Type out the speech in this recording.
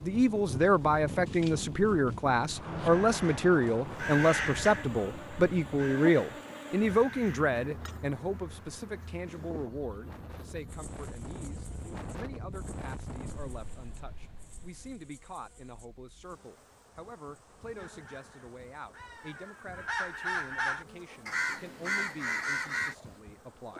The evils thereby affecting the superior class are less material and less perceptible, but equally real. In evoking dread and hope of specific tangible reward, say comfort and ease, many other capacities are left untouched. We seem to be caught in a hopeless circle. However, Plato suggested a way out. A democratic criterion of education can only be inconsistently applied.